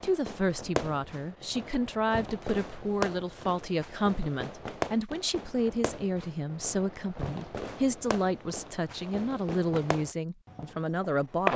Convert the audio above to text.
To the first he brought her she contrived to put a poor little faulty accompaniment, and when she played his air to him so accompanied, his delight was touching and not a little amusing. From another a bottle